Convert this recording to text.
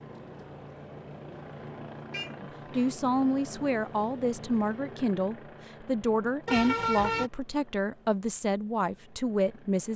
Do you solemnly swear all this to Margaret Kendall, the daughter and lawful protector of the said wife, to wit, Mrs.